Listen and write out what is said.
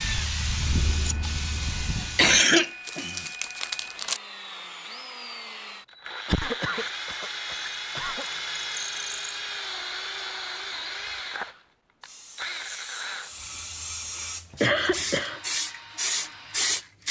(no speech)